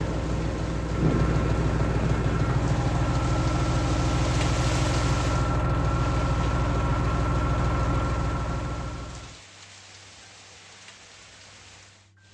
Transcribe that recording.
(no speech)